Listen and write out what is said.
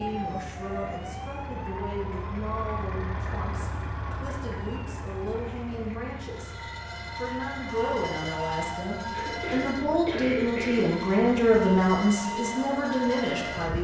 or shrub and skirted the way with gnarled trunks, twisted roots, or low-hanging branches. For none grow in Unalaska, and the bold dignity and grandeur of the mountains is never diminished by the